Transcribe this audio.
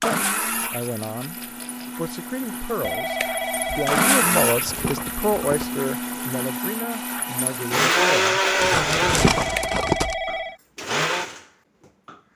I went on. For secreting pearls, the ideal mollusk is the pearl oyster Melegrina margarita.